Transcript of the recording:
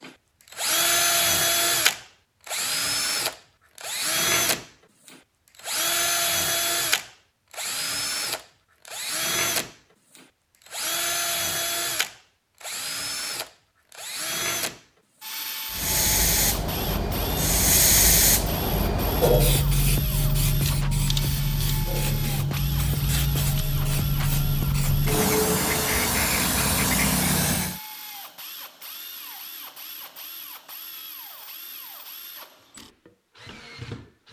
(no speech)